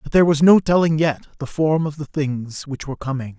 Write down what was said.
but there was no telling yet the form of the things which were coming.